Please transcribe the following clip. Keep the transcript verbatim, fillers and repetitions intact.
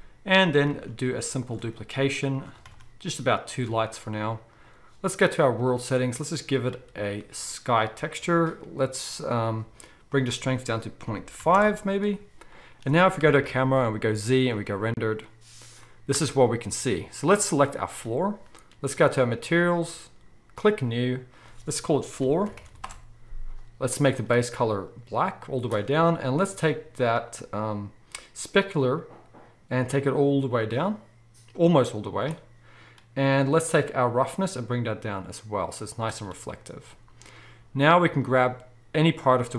and then do a simple duplication, just about two lights for now. Let's get to our world settings. Let's just give it a sky texture. Let's um, bring the strength down to zero point five maybe. And now if we go to a camera and we go Z and we go rendered, this is what we can see. So let's select our floor. Let's go to our materials, click new. Let's call it floor. Let's make the base color black all the way down, and let's take that um, specular and take it all the way down, almost all the way. And let's take our roughness and bring that down as well, so it's nice and reflective. Now we can grab any part of the